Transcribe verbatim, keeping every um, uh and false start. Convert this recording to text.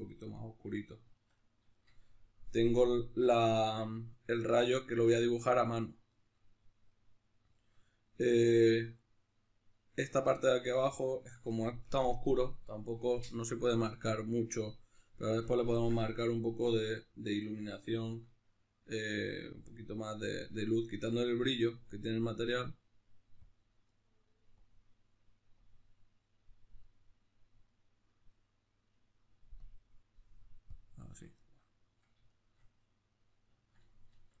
Un poquito más oscurito. Tengo la, el rayo que lo voy a dibujar a mano. Eh, esta parte de aquí abajo es como es tan oscuro, tampoco no se puede marcar mucho, pero después le podemos marcar un poco de, de iluminación, eh, un poquito más de, de luz, quitando el brillo que tiene el material. Así.